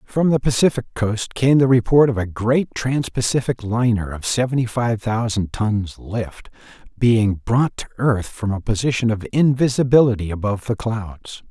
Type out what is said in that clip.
From the Pacific coast came the report of a great trans-Pacific liner of 75,000 tons lift being brought to Earth from a position of invisibility above the clouds.